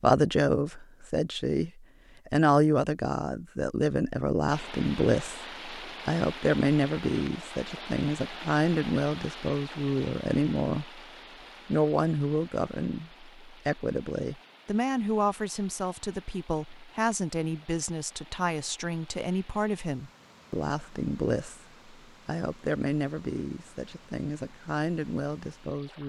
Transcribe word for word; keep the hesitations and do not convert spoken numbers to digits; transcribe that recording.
"Father Jove," said she, "and all you other gods that live in everlasting bliss, I hope there may never be such a thing as a kind and well-disposed ruler any more, nor one who will govern equitably." The man who offers himself to the people hasn't any business to tie a string to any part of him. Lasting bliss. I hope there may never be such a thing as a kind and well-disposed ruler.